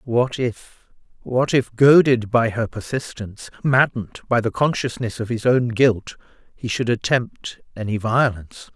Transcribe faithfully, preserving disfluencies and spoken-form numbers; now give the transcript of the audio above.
What if, what if, goaded by her persistence, maddened by the consciousness of his own guilt, he should attempt any violence?